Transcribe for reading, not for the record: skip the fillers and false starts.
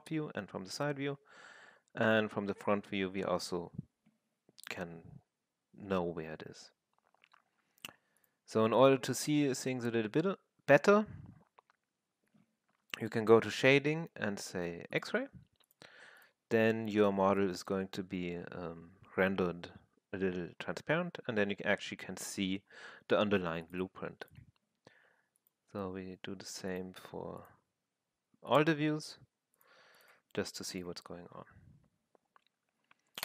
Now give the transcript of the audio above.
view and from the side view, and from the front view we also can know where it is. So in order to see things a little bit better, you can go to shading and say X-ray. Then your model is going to be rendered a little transparent, and then you actually can see the underlying blueprint. So we do the same for all the views, just to see what's going on.